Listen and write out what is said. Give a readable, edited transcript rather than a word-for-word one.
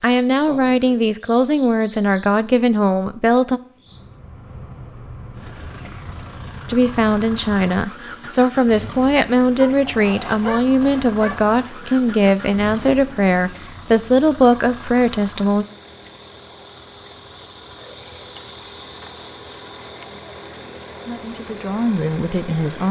I am now writing these closing words in our God-given home, built to be found in China. So from this quiet mountain retreat, a monument of what God can give in answer to prayer, this little book of prayer testimony into the drawing room with it in his arms.